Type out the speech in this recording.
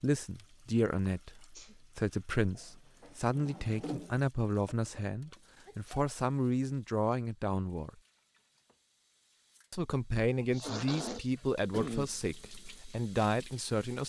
"Listen, dear Annette," said the prince, suddenly taking Anna Pavlovna's hand and for some reason drawing it downward. "A campaign against these people Edward fell sick and died in 1306.